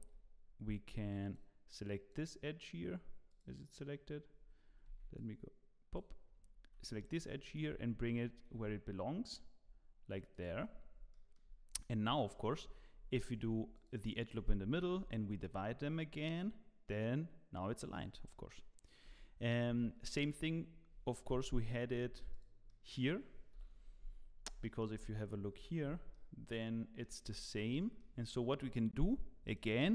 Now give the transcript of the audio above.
we can select this edge here. Is it selected? Let me go pop. Select this edge here and bring it where it belongs, like there. And now, of course, if we do the edge loop in the middle and we divide them again, then now it's aligned, of course. Same thing, of course, we had it here, because if you have a look here, then it's the same. And so what we can do again